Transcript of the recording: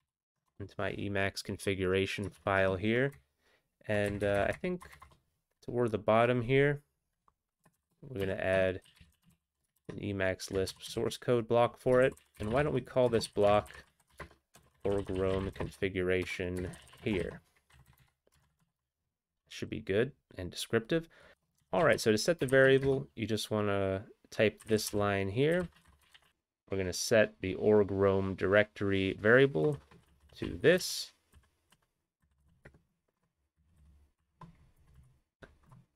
into my Emacs configuration file here. And I think toward the bottom here, we're going to add an Emacs Lisp source code block for it. And why don't we call this block org roam configuration here? Should be good and descriptive. All right, so to set the variable, you just want to type this line here. We're going to set the org roam directory variable to this.